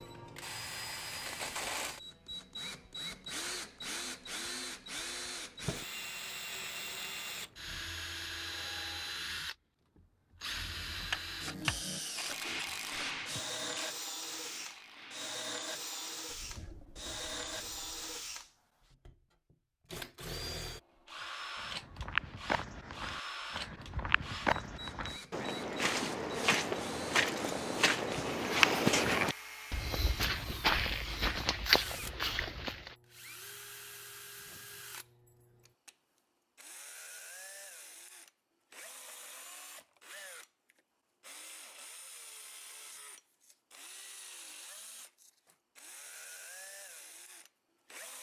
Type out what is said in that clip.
(no speech)